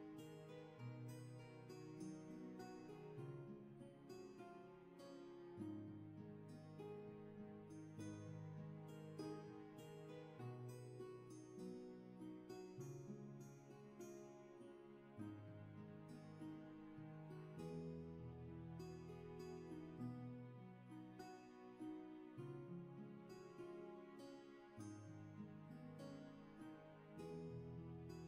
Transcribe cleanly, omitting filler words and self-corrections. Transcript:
(no speech)